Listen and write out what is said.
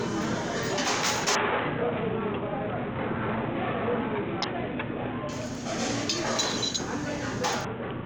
(no speech)